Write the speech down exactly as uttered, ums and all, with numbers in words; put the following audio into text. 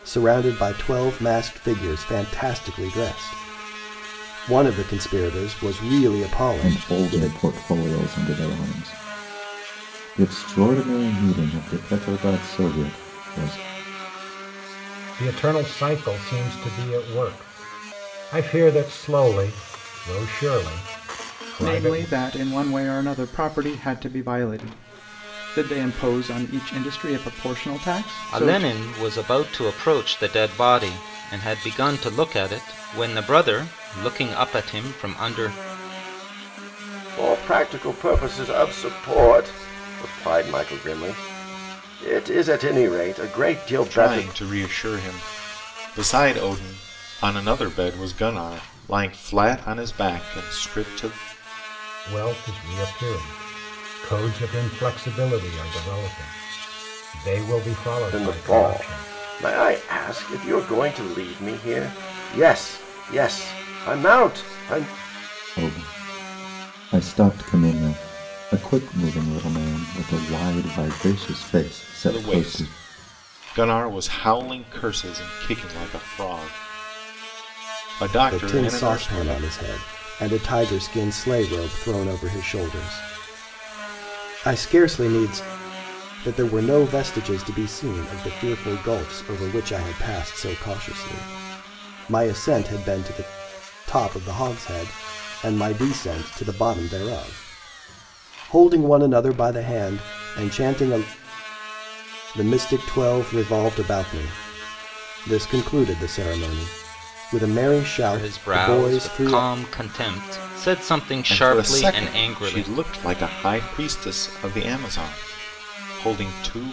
surrounded by twelve masked figures fantastically dressed. One of the conspirators was really appalling. And folded their portfolios under their arms. The extraordinary meeting of the Petrograd Soviet was... The eternal cycle seems to be at work. I fear that slowly, though surely... Private... Namely that in one way or another property had to be violated. Did they impose on each industry a proportional tax? So Lenin was about to approach the dead body and had begun to look at it when the brother, looking up at him from under... For practical purposes of support, replied Michael grimly. It is at any rate a great deal better... Trying to reassure him. Beside Odin, on another bed was Gunnar, lying flat on his back and stripped to... Wealth is reappearing. Codes of inflexibility are developing. They will be followed by corruption. May I ask if you're going to leave me here? Yes, yes, I'm out. I'm... Odin. I stopped Kamina, a quick-moving little man with a wide, vivacious face set close to... Gunnar was howling curses and kicking like a frog. A doctor and a tin saucepan on his head, and a tiger-skin sleigh robe thrown over his shoulders. I scarcely needs that there were no vestiges to be seen of the fearful gulfs over which I had passed so cautiously. My ascent had been to the top of the hogshead, and my descent to the bottom thereof. Holding one another by the hand, and chanting a... The mystic twelve revolved about me. This concluded the ceremony. With a merry shout, his brows, the boys with threw calm contempt, said something and sharply second, and angrily. She looked like a high priestess of the Amazon, holding two